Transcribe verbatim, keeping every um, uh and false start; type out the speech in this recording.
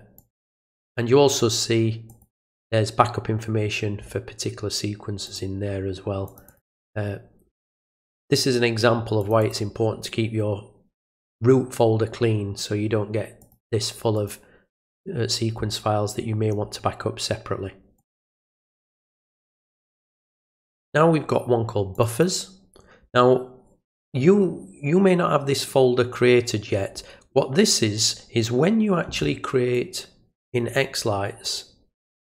And you also see there's backup information for particular sequences in there as well. Uh, this is an example of why it's important to keep your root folder clean, so you don't get this full of uh, sequence files that you may want to back up separately. Now we've got one called buffers. Now you you may not have this folder created yet. What this is is when you actually create in X Lights